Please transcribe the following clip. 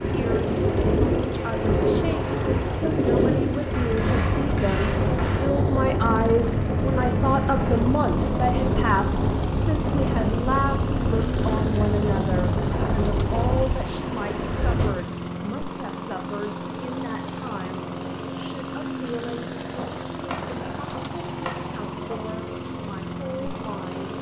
tears. I was ashamed that nobody was near to see them, filled my eyes when I thought of the months that had passed since we had last looked on one another, and of all that she must have suffered in that time, should a feeling which it is impossible to account for, my whole mind